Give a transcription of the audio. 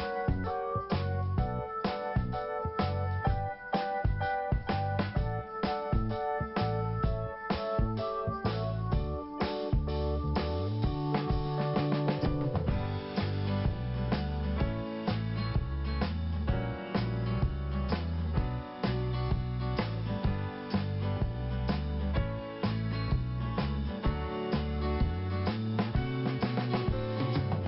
(no speech)